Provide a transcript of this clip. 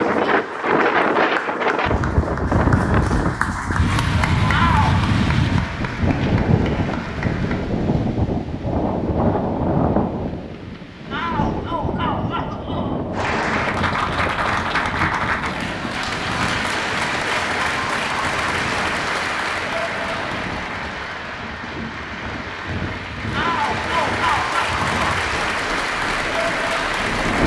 (no speech)